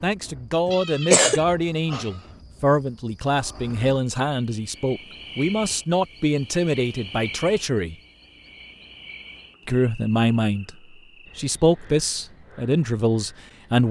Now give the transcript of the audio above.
Thanks to God and this guardian angel, fervently clasping Helen's hand as he spoke. We must not be intimidated by treachery. Grew in my mind. She spoke this at intervals, and